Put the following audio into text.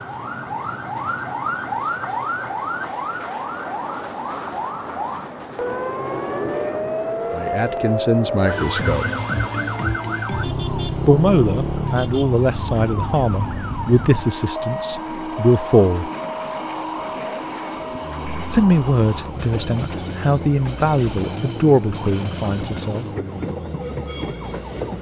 by Atkinson's microscope. Bormola and all the left side of the hammer, with this assistance, will fall. Send me word, dearest Emma, how the invaluable, adorable Queen finds herself.